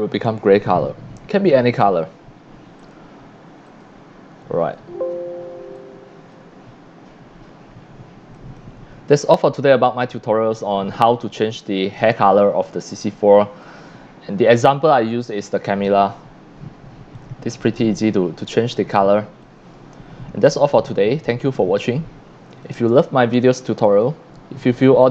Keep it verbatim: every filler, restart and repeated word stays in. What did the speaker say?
will become gray color. Can be any color. Alright. That's all for today about my tutorials on how to change the hair color of the C C four. And the example I use is the Camilla. It's pretty easy to, to change the color. And that's all for today. Thank you for watching. If you love my videos tutorial, if you feel all